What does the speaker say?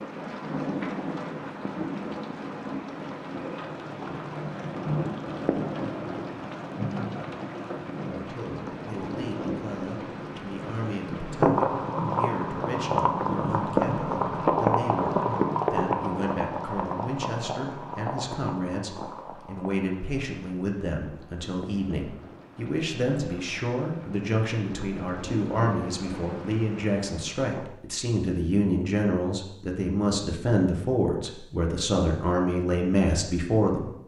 And his comrades, and waited patiently with them until evening. He wished then to be sure of the junction between our two armies before Lee and Jackson strike. It seemed to the Union generals that they must defend the fords, where the Southern army lay massed before them.